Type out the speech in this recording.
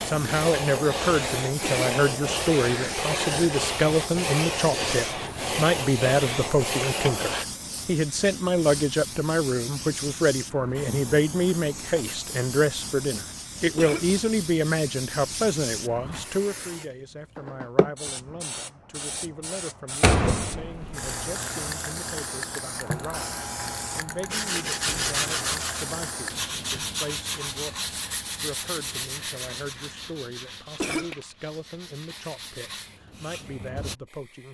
Somehow it never occurred to me till I heard your story that possibly the skeleton in the chalk pit might be that of the Phothean tinker. He had sent my luggage up to my room, which was ready for me, and he bade me make haste and dress for dinner. It will easily be imagined how pleasant it was, 2 or 3 days after my arrival in London, to receive a letter from you saying you had just seen in the papers that I had arrived, and begging me to come down at once to Byfield, this place in Yorkshire. It occurred to me till I heard your story that possibly the skeleton in the chalk pit might be that of the poaching